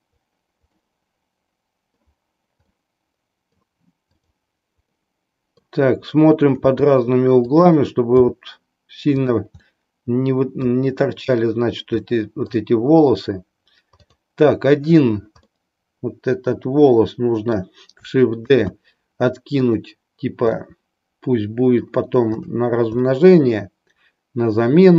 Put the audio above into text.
Так, смотрим под разными углами, чтобы вот сильно не торчали, значит, эти волосы. Так, один вот этот волос нужно Shift-D откинуть, типа пусть будет потом на размножение, на замену.